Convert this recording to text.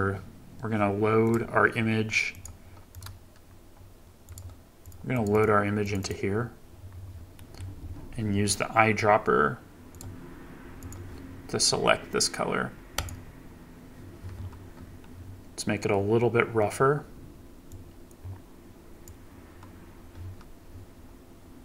we're going to load our image. We're going to load our image into here and use the eyedropper to select this color. Let's make it a little bit rougher.